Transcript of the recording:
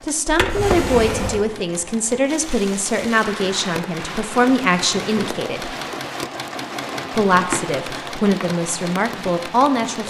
To stump another boy to do a thing is considered as putting a certain obligation on him to perform the action indicated. The laxative, one of the most remarkable of all natural